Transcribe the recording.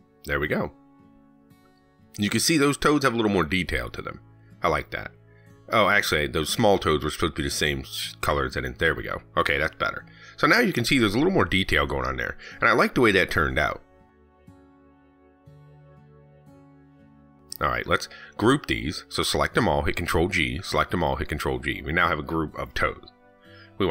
There we go. You can see those toads have a little more detail to them. I like that. Oh, actually, those small toads were supposed to be the same color as that. There we go. Okay, that's better. So now you can see there's a little more detail going on there. And I like the way that turned out. Alright, let's group these. So select them all, hit Control G, select them all, hit Control G. We now have a group of toads.